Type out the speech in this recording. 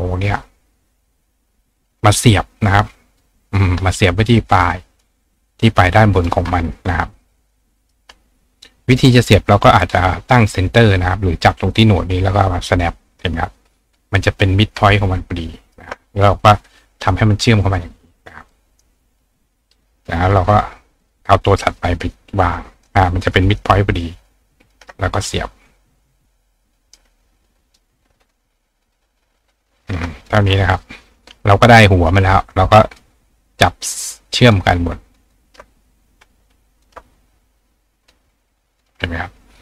เนี่ยมาเสียบนะครับมาเสียบไว้ที่ปลายด้านบนของมันนะครับวิธีจะเสียบเราก็อาจจะตั้งเซนเตอร์นะครับหรือจับตรงที่หนวดนี้แล้วก็มา snap เห็นไหมครับมันจะเป็น mid point ของมันพอดีนะแล้วเราก็ทำให้มันเชื่อมเข้ามาอย่างนี้นะครับแล้วเราก็เอาตัวถัดไปวางมันจะเป็น mid point พอดีแล้วก็เสียบเท่านี้นะครับเราก็ได้หัวมันแล้วเราก็จับเชื่อมกันหมดเห็นไหมครับ